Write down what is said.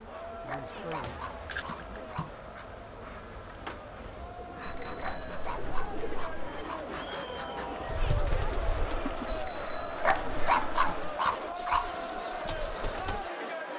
Destroy it.